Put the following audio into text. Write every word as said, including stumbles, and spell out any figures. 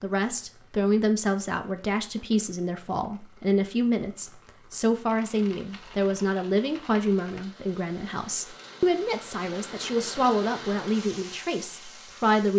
The rest, throwing themselves out, were dashed to pieces in their fall, and in a few minutes, so far as they knew, there was not a living quadrumana in Granite House. "You admit, Cyrus, that she was swallowed up without leaving any trace?" cried the